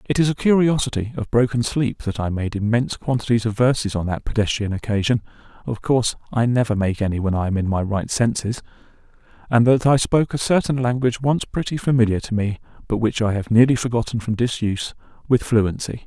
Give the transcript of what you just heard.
It is a curiosity of broken sleep that I made immense quantities of verses on that pedestrian occasion. Of course, I never make any when I am in my right senses, and that I spoke a certain language once pretty familiar to me, but which I have nearly forgotten from disuse, with fluency.